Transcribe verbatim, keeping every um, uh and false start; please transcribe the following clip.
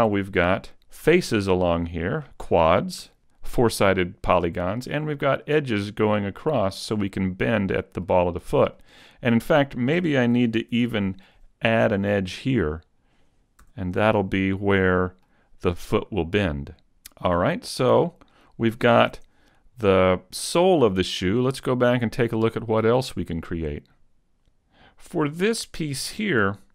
Now we've got faces along here, quads, four-sided polygons, and we've got edges going across so we can bend at the ball of the foot. And in fact, maybe I need to even add an edge here, and that'll be where the foot will bend. All right, so we've got the sole of the shoe. Let's go back and take a look at what else we can create. For this piece here,